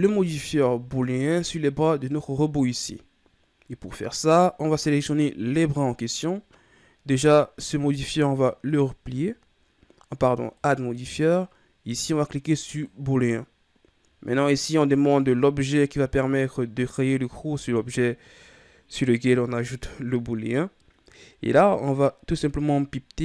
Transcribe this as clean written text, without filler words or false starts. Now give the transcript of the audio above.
le modifieur booléen sur les bras de notre robot ici. Et pour faire ça, on va sélectionner les bras en question. Déjà, ce modifieur, on va le replier. Add modifieur. Ici, on va cliquer sur booléen. Maintenant, ici, on demande l'objet qui va permettre de créer le crew sur l'objet sur lequel on ajoute le booléen. Et là, on va tout simplement pipeter